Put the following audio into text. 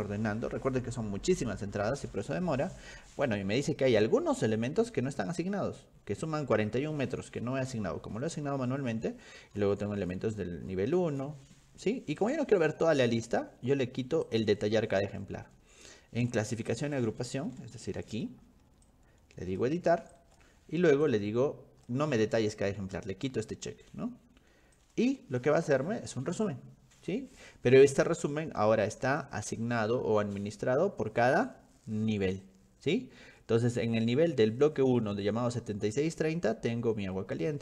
ordenando. Recuerden que son muchísimas entradas y por eso demora. Bueno, y me dice que hay algunos elementos que no están asignados, que suman 41 metros, que no he asignado. Como lo he asignado manualmente, y luego tengo elementos del nivel 1, ¿sí? Y como yo no quiero ver toda la lista, yo le quito el detallar cada ejemplar. En clasificación y agrupación, es decir, aquí, le digo editar, y luego le digo, no me detalles cada ejemplar, le quito este check, ¿no? Y lo que va a hacerme es un resumen, ¿sí? Pero este resumen ahora está asignado o administrado por cada nivel, ¿sí? Entonces, en el nivel del bloque 1 de llamado 7630 tengo mi agua caliente.